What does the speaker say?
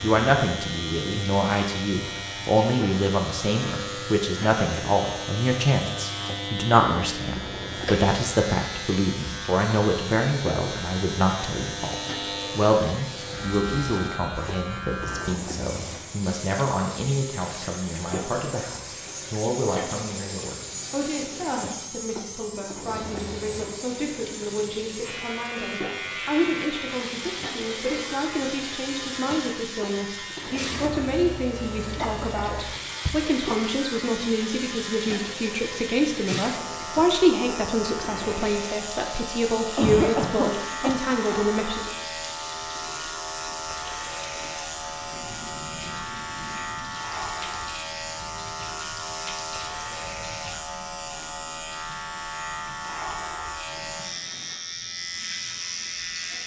You are nothing to me really, nor I to you. Only we live on the same earth, which is nothing at all, a mere chance. You do not understand. But that is the fact, believe me, for I know it very well, and I would not tell you false. Well then, you will easily comprehend that this being so, you must never on any account come near my part of the house, nor will I come near yours. "Oh dear sir," said Mrs. Pulver, rising with a red look so different from the one she had fixed upon Lionel, "I wouldn't wish to contradict you, but it's like enough he's changed his mind with this illness. He's forgotten many things he used to talk about. Waking conscience was not uneasy because he has used a few tricks against another. Why should he hate that unsuccessful plaintiff, that pitiable, furious bull, entangled in the meshes..."